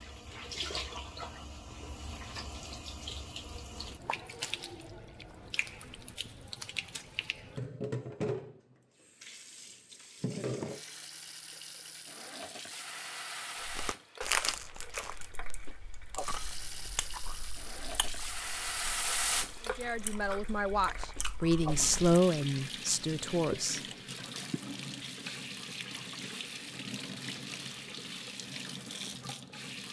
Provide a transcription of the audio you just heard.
Jared, you meddle with my watch. Breathing slow and stertorous.